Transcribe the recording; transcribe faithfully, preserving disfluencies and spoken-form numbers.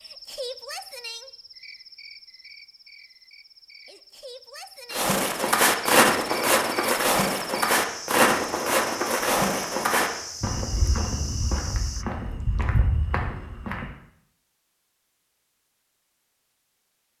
Keep listening. Keep listening.